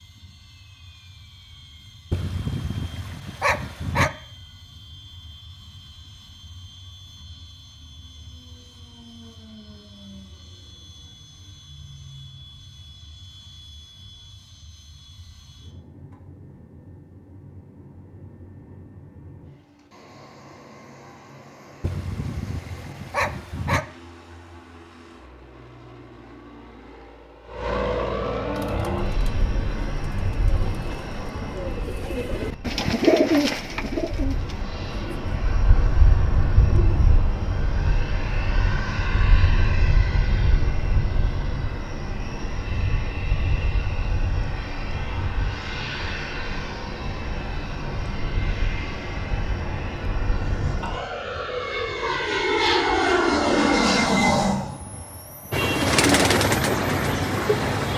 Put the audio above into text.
(no speech)